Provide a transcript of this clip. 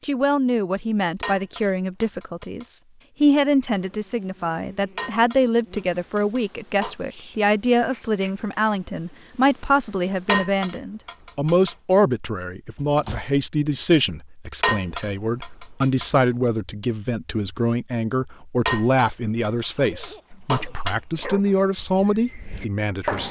She well knew what he meant by the curing of difficulties. He had intended to signify that had they lived together for a week at Guestwick, the idea of flitting from Allington might possibly have been abandoned. A most arbitrary, if not a hasty decision, exclaimed Hayward, undecided whether to give vent to his growing anger or to laugh in the other's face. Much practiced in the art of psalmody? Demanded her